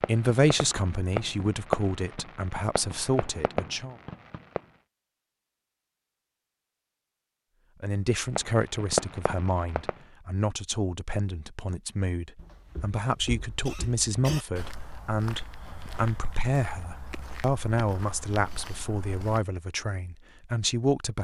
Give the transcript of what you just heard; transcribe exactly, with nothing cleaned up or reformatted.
In vivacious company she would have called it, and perhaps have thought it, a charm. An indifference characteristic of her mind, and not at all dependent upon its mood. And perhaps you could talk to Missus Mumford, and... and prepare her. Half an hour must elapse before the arrival of a train, and she walked about